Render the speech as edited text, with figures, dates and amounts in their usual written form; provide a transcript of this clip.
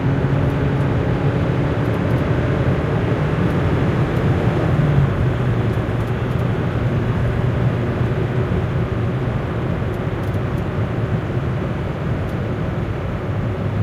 (no speech)